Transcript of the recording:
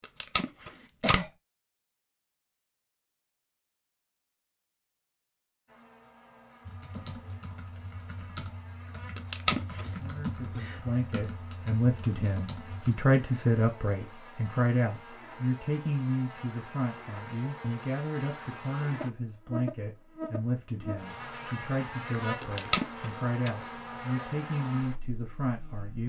With his blanket and lifted him. He tried to sit upright and cried out, "You're taking me to the front, aren't you?" And he gathered up the corners of his blanket and lifted him. He tried to sit upright and cried out, "You're taking me to the front, aren't you?"